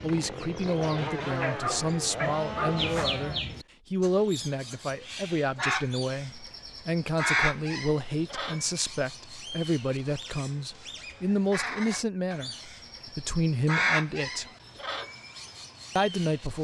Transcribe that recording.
always creeping along the ground to some small end or other, he will always magnify every object in the way, and consequently will hate and suspect everybody that comes, in the most innocent manner, between him and it. Died the night before